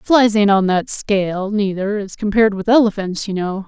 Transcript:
Flies ain't on that scale, neither, as compared with elephants, you know.